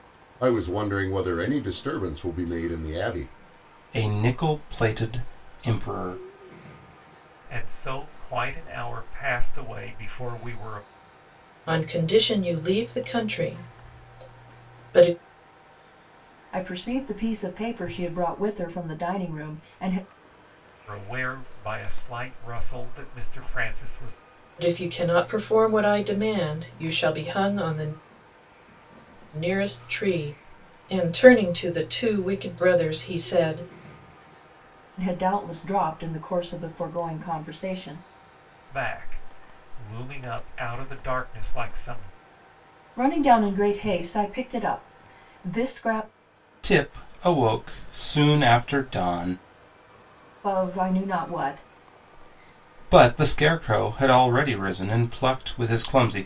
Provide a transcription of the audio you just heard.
I was wondering whether any disturbance will be made in the Abbey. A nickel-plated emperor. And so quite an hour passed away before we were... On condition you leave the country. But I perceived the piece of paper she had brought with her from the dining room, and were aware by a slight rustle that Mr. Francis was... But if you cannot perform what I demand, you shall be hung on the nearest tree. And turning to the two wicked brothers, he said, had doubtless dropped in the course of the foregoing conversation. Back, looming up out of the darkness like some... Running down in great haste, I picked it up. This scrap... Tip awoke soon after dawn. Of I knew not what. But the Scarecrow had already risen and plucked with his clumsy...